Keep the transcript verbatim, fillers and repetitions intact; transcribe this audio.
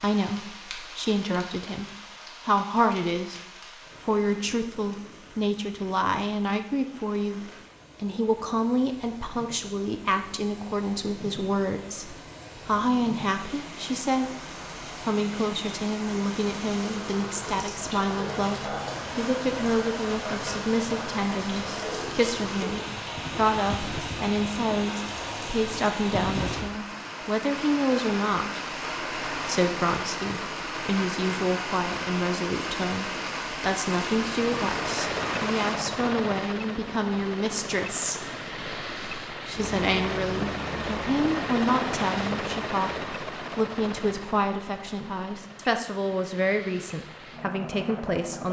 "I know," she interrupted him, "how hard it is for your truthful nature to lie, and I grieve for you." "And he will calmly and punctually act in accordance with his words." "I unhappy?" she said, coming closer to him and looking at him with an ecstatic smile of love. He looked at her with a look of submissive tenderness, kissed her hand, got up, and in silence paced up and down the terrace. "Whether he knows or not," said Vronsky, in his usual quiet and resolute tone, "that's nothing to do with us. He has thrown away and become your mistress," she said angrily. "Tell him or not tell him?" she thought, looking into his quiet, affectionate eyes. This festival was very recent, having taken place on